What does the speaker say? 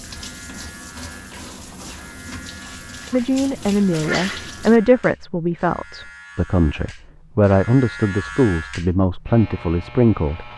Imogene and Amelia, and the difference will be felt. The country, where I understood the schools to be most plentifully sprinkled,